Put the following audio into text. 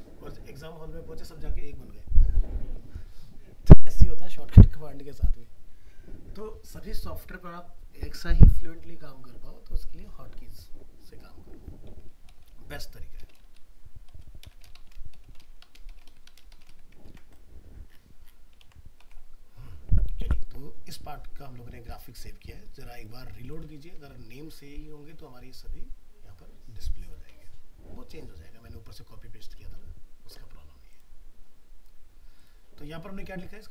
और exam hall में पहुंचे, सब जाके एक बन गए। तो ऐसे होता है शॉर्टकट कमांड के साथ में। तो सभी सॉफ्टवेयर पर आप एक सा ही फ्लुएंटली काम कर पाओ तो उसके लिए हॉटकीज से काम करो, बेस्ट तरीका है। चलिए, तो इस पार्ट का हम लोगों ने ग्राफिक सेव किया है। जरा एक बार रिलोड कीजिए, अगर नेम से ही होंगे तो हमारी सभी यहाँ पर डिस्प्ले हो जाएंगे, वो चेंज हो जाएगा। मैंने ऊपर से कॉपी पेस्ट किया था ना, उसका प्रॉब्लम नहीं है। तो यहाँ पर हमने क्या लिखा है,